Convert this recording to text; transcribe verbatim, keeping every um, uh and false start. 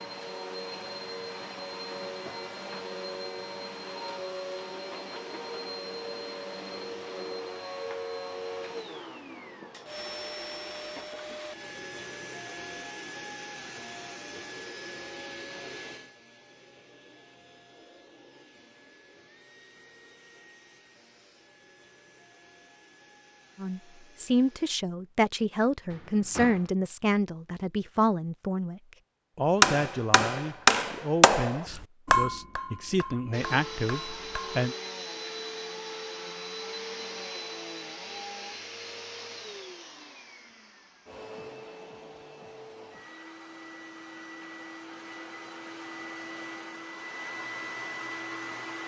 seemed to show that she held her concerned in the scandal that had befallen Thornwick. All that July, the old prince was exceedingly active, and